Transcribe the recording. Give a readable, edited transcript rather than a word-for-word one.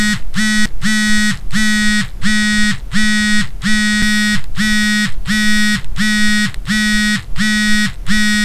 (no speech)